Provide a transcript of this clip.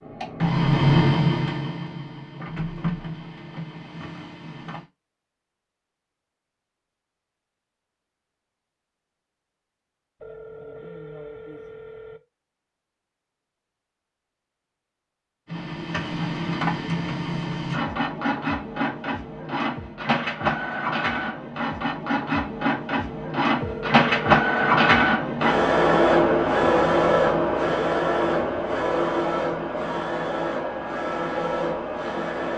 (no speech)